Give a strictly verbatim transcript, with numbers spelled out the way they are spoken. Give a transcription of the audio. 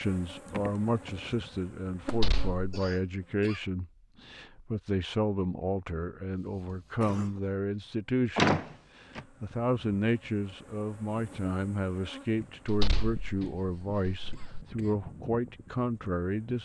are much assisted and fortified by education, but they seldom alter and overcome their institution. A thousand natures of my time have escaped towards virtue or vice through a quite contrary discipline.